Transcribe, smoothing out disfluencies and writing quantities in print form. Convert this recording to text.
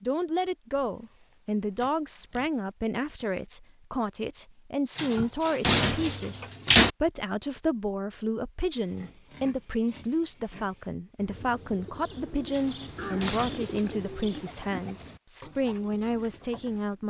Don't let it go!" And the dog sprang up and after it, caught it, and soon tore it to pieces. But out of the boar flew a pigeon, and the Prince loosed the falcon, and the falcon caught the pigeon and brought it into the Prince's hands. Spring, when I was taking out